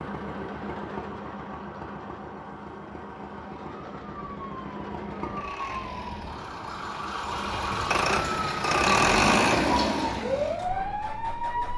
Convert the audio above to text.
(no speech)